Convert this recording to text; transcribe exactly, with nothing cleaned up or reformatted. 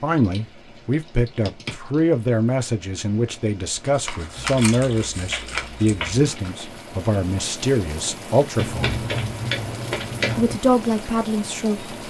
Finally, we've picked up three of their messages in which they discuss with some nervousness the existence of our mysterious ultraphone. With a dog like paddling stroke,